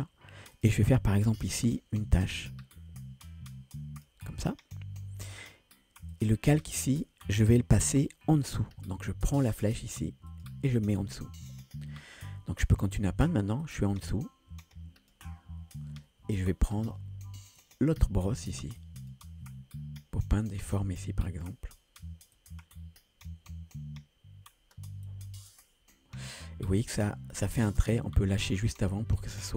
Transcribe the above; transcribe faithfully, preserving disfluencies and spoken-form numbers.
Et je vais faire par exemple ici une tâche. Comme ça. Et le calque ici, je vais le passer en dessous. Donc je prends la flèche ici et je mets en dessous. Donc je peux continuer à peindre maintenant. Je suis en dessous. Et je vais prendre l'autre brosse ici. Pour peindre des formes ici par exemple. Et vous voyez que ça, ça fait un trait. On peut lâcher juste avant pour que ça soit